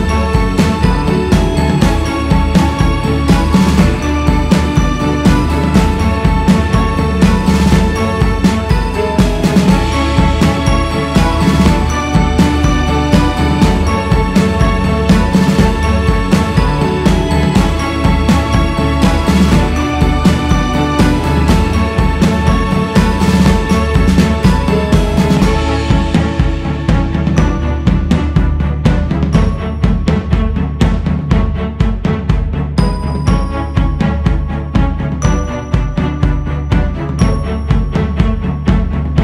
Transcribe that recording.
(no speech)